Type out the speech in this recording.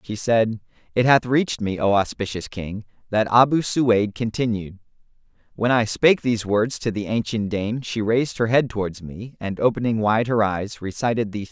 He said, "It hath reached me, O auspicious king, that Abu Suwaid continued, When I spake these words to the ancient dame, she raised her head towards me, and opening wide her eyes, recited these